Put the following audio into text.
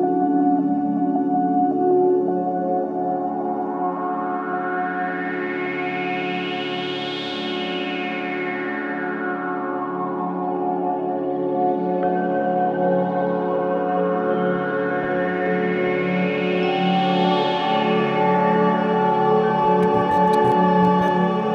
(no speech)